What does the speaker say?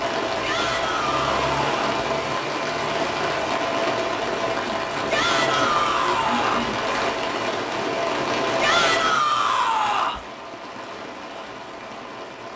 (no speech)